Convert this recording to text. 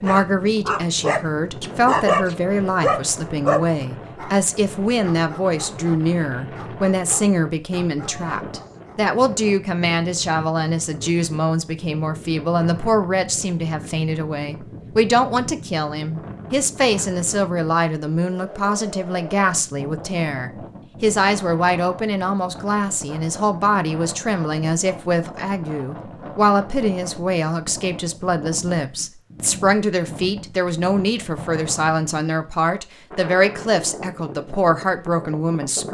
Marguerite, as she heard, felt that her very life was slipping away, as if when that voice drew nearer, when that singer became entrapped. "That will do," commanded Chauvelin as the Jew's moans became more feeble and the poor wretch seemed to have fainted away. "We don't want to kill him." His face in the silvery light of the moon looked positively ghastly with terror. His eyes were wide open and almost glassy, and his whole body was trembling as if with ague, while a piteous wail escaped his bloodless lips. Sprung to their feet, there was no need for further silence on their part. The very cliffs echoed the poor, heartbroken woman's scream.